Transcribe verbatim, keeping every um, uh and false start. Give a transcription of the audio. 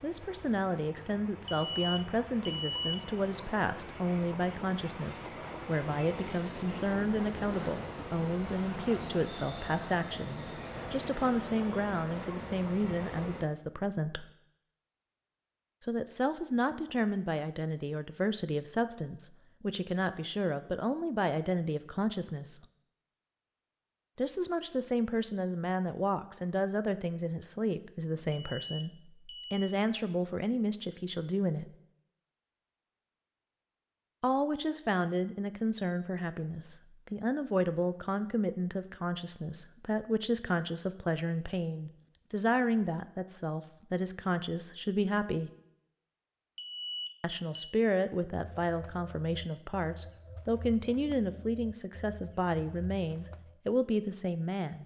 This personality extends itself beyond present existence to what is past only by consciousness, whereby it becomes concerned and accountable, owns and imputes to itself past actions, just upon the same ground and for the same reason as it does the present. So that self is not determined by identity or diversity of substance, which it cannot be sure of, but only by identity of consciousness. Just as much the same person as a man that walks and does other things in his sleep is the same person, and is answerable for any mischief he shall do in it. All which is founded in a concern for happiness, the unavoidable concomitant of consciousness, that which is conscious of pleasure and pain, desiring that that self that is conscious should be happy. Rational spirit, with that vital conformation of parts, though continued in a fleeting successive body, remains, it will be the same man,